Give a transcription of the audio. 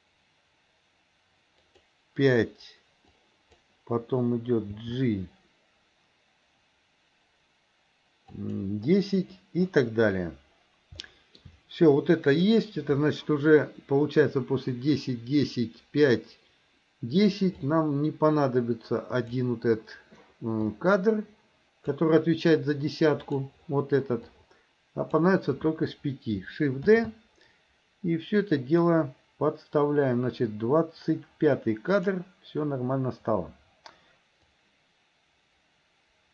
5, потом идет G, 10 и так далее. Все, вот это есть, это значит уже получается после 10, 10, 5, 10 нам не понадобится один вот этот кадр, который отвечает за десятку, вот этот, а понадобится только с 5. Shift-D. И все это дело подставляем. Значит, 25-й кадр. Все нормально стало.